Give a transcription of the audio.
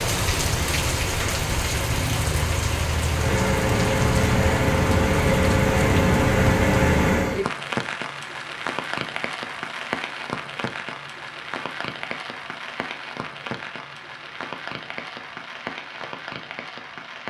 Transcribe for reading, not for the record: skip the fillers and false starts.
(no speech)